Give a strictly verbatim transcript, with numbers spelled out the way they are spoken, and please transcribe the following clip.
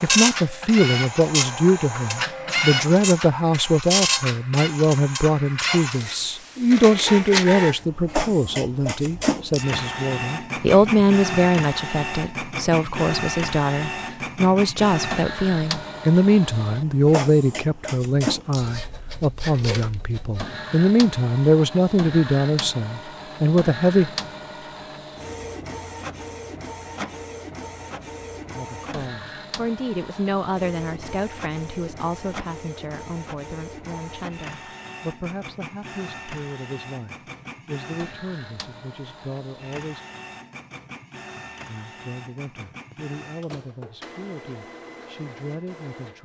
If not the feeling of what was due to her, the dread of the house without her might well have brought him to this. "You don't seem to relish the proposal, Letty," said Mrs. Wardour. The old man was very much affected; so of course was his daughter, nor was Jos without feeling. In the meantime the old lady kept her lynx eye upon the young people. In the meantime there was nothing to be done or said, and with a heavy for indeed it was no other than our stout friend, who was also a passenger on board the Ramchunder. But perhaps the happiest period of his life was the return visit which his daughter always paid during the winter. Any element of obscurity she dreaded with a